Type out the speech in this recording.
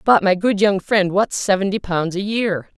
But my good young friend, what's 70 pounds a year?